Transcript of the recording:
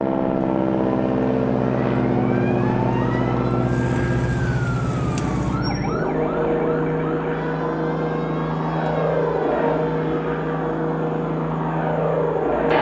(no speech)